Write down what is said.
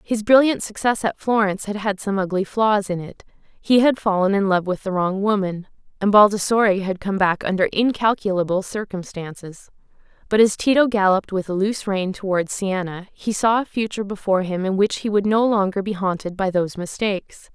His brilliant success at Florence had had some ugly flaws in it. He had fallen in love with the wrong woman, and Baldassare had come back under incalculable circumstances. But as Tito galloped with a loose rein towards Siena, he saw a future before him in which he would no longer be haunted by those mistakes.